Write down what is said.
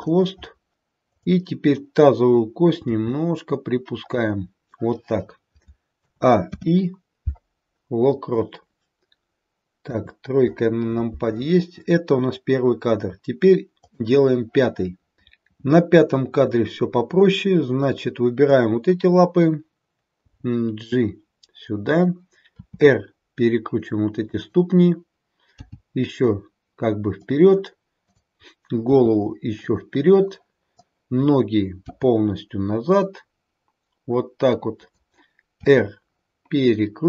хвост. И теперь тазовую кость немножко припускаем. Вот так. И локрот. Так, тройка на паде есть. Это у нас первый кадр. Теперь делаем пятый. На пятом кадре все попроще. Значит, выбираем вот эти лапы. G сюда. R перекручиваем вот эти ступни. Еще как бы вперед. Голову еще вперед. Ноги полностью назад. Вот так вот. R перекручиваем.